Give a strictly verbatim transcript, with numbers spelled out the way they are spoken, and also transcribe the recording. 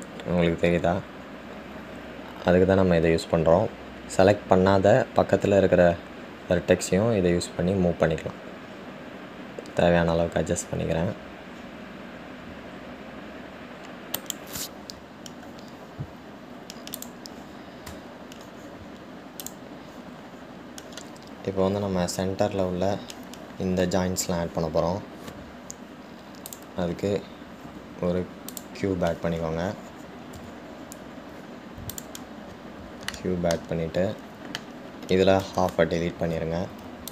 உங்களுக்கு தெரியுதா? அதுக்கு தான் நம்ம இதை யூஸ் பண்ணுறோம். செலக்ட் பண்ணாத பக்கத்தில் இருக்கிற வெர்டெக்ஸையும் இதை யூஸ் பண்ணி மூவ் பண்ணிக்கலாம். தேவையான அளவுக்கு அட்ஜஸ்ட் பண்ணிக்கிறேன். இப்போ வந்து நம்ம சென்டரில் உள்ள இந்த ஜாயின்ட்ஸ்லாம் ஆட் பண்ண போகிறோம். அதுக்கு ஒரு க்யூப் ஆட் பண்ணிக்கோங்க. க்யூப் ஆட் பண்ணிவிட்டு இதில் ஹாஃபை டெலீட் பண்ணிடுங்க.